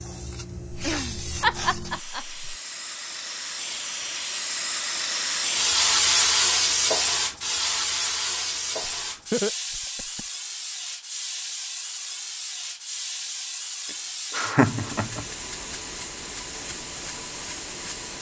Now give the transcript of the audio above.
(no speech)